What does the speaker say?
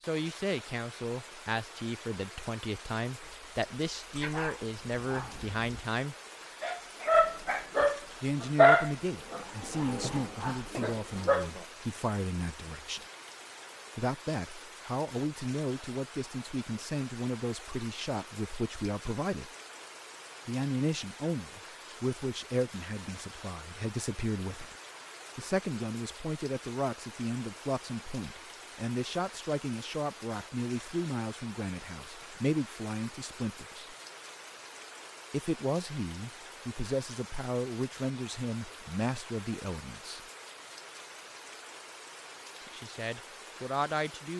So you say, Council, asked T for the 20th time, that this steamer is never behind time? The engineer opened the gate, and seeing smoke 100 feet off from the road, he fired in that direction. Without that, how are we to know to what distance we can send one of those pretty shot with which we are provided? The ammunition only, with which Ayrton had been supplied, had disappeared with it. The second gun was pointed at the rocks at the end of Flotsam Point, and the shot striking a sharp rock nearly 3 miles from Granite House made it fly into splinters. If it was he possesses a power which renders him master of the elements. She said, "What ought I to do